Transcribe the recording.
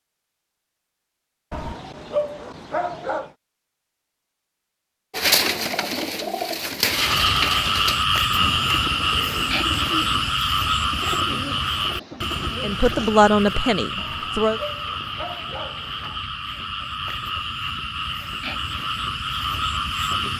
And put the blood on a penny. Throw.